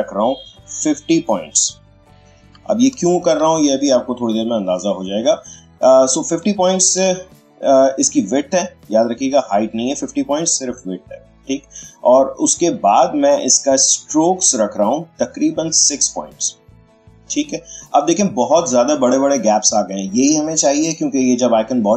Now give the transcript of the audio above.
रख रहा हूं 50 पॉइंट्स। अब ये क्यों कर रहा हूं ये भी आपको थोड़ी देर में अंदाजा हो जाएगा। सो 50 पॉइंट्स इसकी विड्थ है, याद रखिएगा हाइट नहीं है, 50 पॉइंट्स सिर्फ विड्थ है, ठीक। और उसके बाद मैं इसका स्ट्रोक्स रख रहा हूं तकरीबन 6 पॉइंट्स, ठीक है। अब देखें बहुत ज्यादा बड़े बड़े गैप्स आ गए हैं, यही हमें चाहिए क्योंकि ये जब आइकन